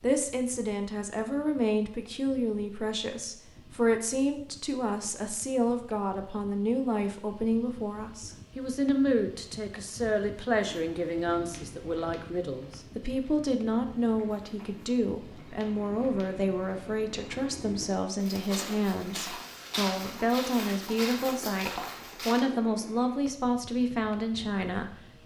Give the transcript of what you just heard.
This incident has ever remained peculiarly precious, for it seemed to us a seal of God upon the new life opening before us. He was in a mood to take a surly pleasure in giving answers that were like riddles. The people did not know what he could do, and moreover they were afraid to trust themselves into his hands. Oh, built on this beautiful site, one of the most lovely spots to be found in China,